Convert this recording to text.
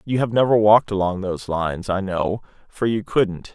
You have never walked along those lines, I know, for you couldn't.